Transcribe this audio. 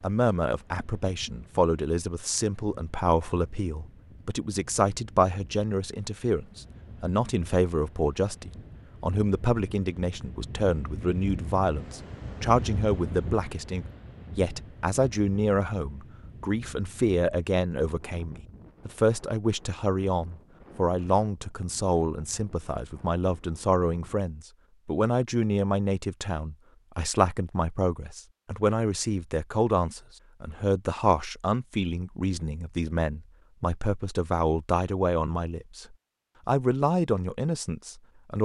A murmur of approbation followed Elizabeth's simple and powerful appeal, but it was excited by her generous interference, and not in favor of poor Justine, on whom the public indignation was turned with renewed violence, charging her with the blackest ink. Yet, as I drew nearer home, grief and fear again overcame me. At first I wished to hurry on, for I longed to console and sympathize with my loved and sorrowing friends, but when I drew near my native town, I slackened my progress, and when I received their cold answers and heard the harsh, unfeeling reasoning of these men, my purposed avowal died away on my lips. I relied on your innocence, and